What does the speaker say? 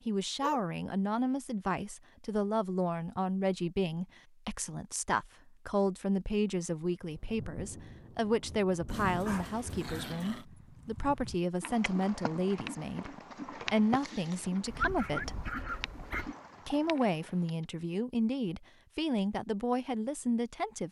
He was showering anonymous advice to the lovelorn on Reggie Bing, excellent stuff, culled from the pages of weekly papers, of which there was a pile in the housekeeper's room, the property of a sentimental lady's maid, and nothing seemed to come of it. Came away from the interview, indeed, feeling that the boy had listened attentively